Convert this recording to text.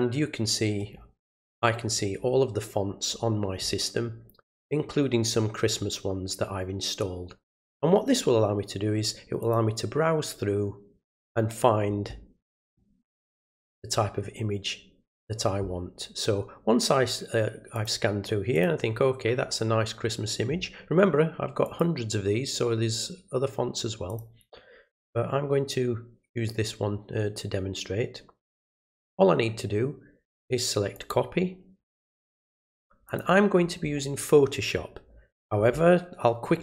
And you can see, I can see all of the fonts on my system, including some Christmas ones that I've installed. And what this will allow me to do is, it will allow me to browse through and find the type of image that I want. So once I've scanned through here and I think, okay, that's a nice Christmas image. Remember, I've got hundreds of these, so there's other fonts as well. But I'm going to use this one to demonstrate. All I need to do is select copy. And I'm going to be using Photoshop. However, I'll quickly